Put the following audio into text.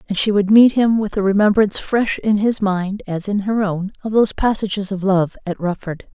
and she would meet him with a remembrance fresh in his mind, as in her own, of those passages of love at Rufford.